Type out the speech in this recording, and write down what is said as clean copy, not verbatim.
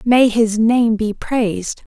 May his name be praised.